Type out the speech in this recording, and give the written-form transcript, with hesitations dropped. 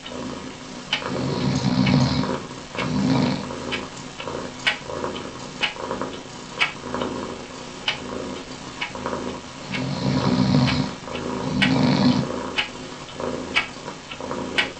(no speech)